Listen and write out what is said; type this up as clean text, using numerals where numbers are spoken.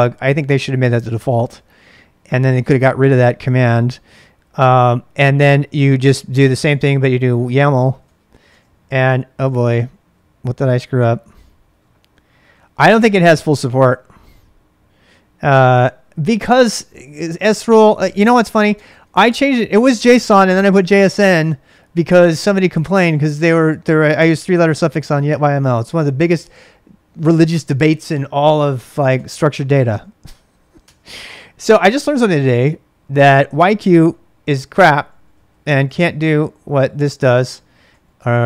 I think they should have made that the default, and then they could have got rid of that command. And then you just do the same thing, but you do YAML, and oh boy, what did I screw up? I don't think it has full support. Because srule, you know what's funny? I changed it. It was JSON, and then I put JSN because somebody complained because I used 3-letter suffix on YML. It's one of the biggest religious debates in all of like structured data. So I just learned something today, that YQ is crap and can't do what this does.